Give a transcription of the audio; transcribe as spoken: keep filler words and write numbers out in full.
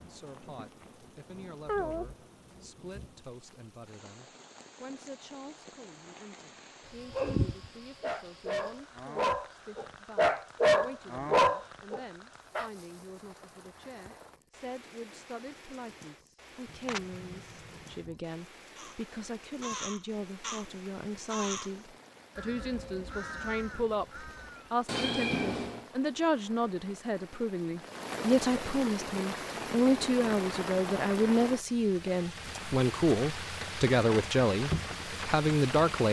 Serve hot. If any are left over, split, toast, and butter them. When Sir Charles Cullen entered, he included the three officials in one cold, stiff bow, waited a while, and then, finding he was not offered a chair, said with studied politeness, "I came, she began, because I could not endure the thought of your anxiety." At whose instance was the train pull up? Asked the detective, and the judge nodded his head approvingly. "Yet I promised him, only two hours ago, that I would never see you again." When cool, together with jelly, having the dark layer